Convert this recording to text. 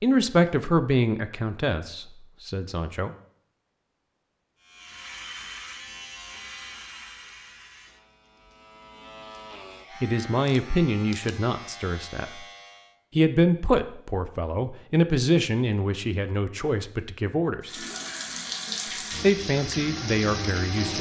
"In respect of her being a countess," said Sancho. "It is my opinion you should not stir a step." He had been put, poor fellow, in a position in which he had no choice but to give orders. They fancy they are very useful.